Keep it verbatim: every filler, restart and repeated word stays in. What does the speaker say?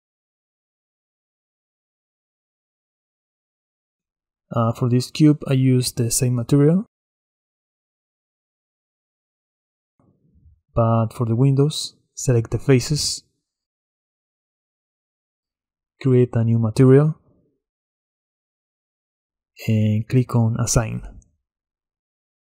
Uh, for this cube, I used the same material, but for the windows, select the faces, create a new material, and click on Assign.